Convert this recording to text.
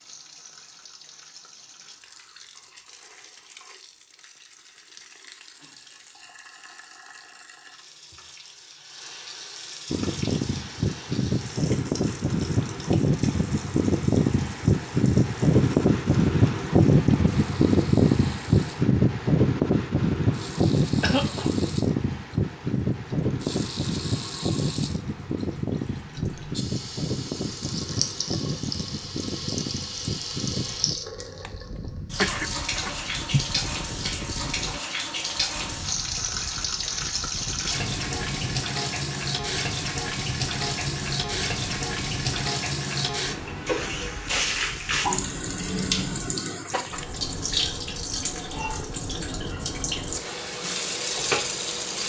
(no speech)